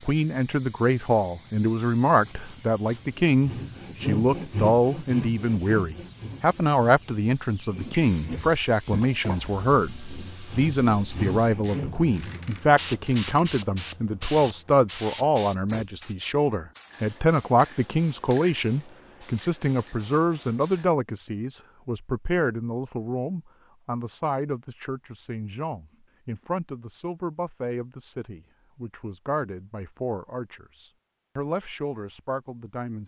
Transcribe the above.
The queen entered the great hall, and it was remarked that, like the king, she looked dull and even weary. Half an hour after the entrance of the king, fresh acclamations were heard. These announced the arrival of the queen. In fact, the king counted them, and the 12 studs were all on Her Majesty's shoulder. At 10 o'clock, the king's collation, consisting of preserves and other delicacies, was prepared in the little room on the side of the Church of St. Jean, in front of the silver buffet of the city, which was guarded by 4 archers. Her left shoulder sparkled the diamond